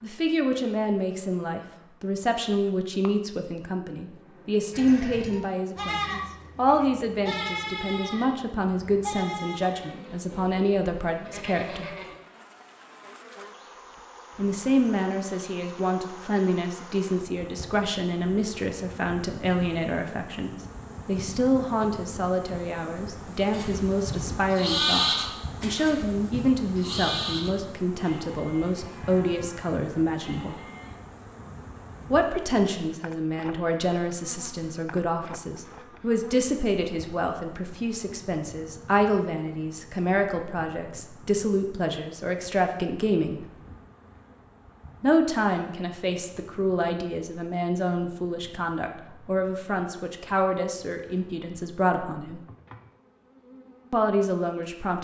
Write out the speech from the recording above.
The figure which a man makes in life, the reception which he meets with in company, the esteem paid him by his acquaintance, all these advantages depend as much upon his good sense and judgment as upon any other part of his character. In the same manner as he has want of cleanliness, decency, or discretion in a mistress are found to alienate our affections, they still haunt his solitary hours, damp his most aspiring thoughts, and show him, even to himself, in the most contemptible and most odious colours imaginable. What pretensions has a man to our generous assistance or good offices, who has dissipated his wealth in profuse expenses, idle vanities, chimerical projects, dissolute pleasures, or extravagant gaming? No time can efface the cruel ideas of a man's own foolish conduct, or of affronts which cowardice or impudence has brought upon him. Qualities alone which prompt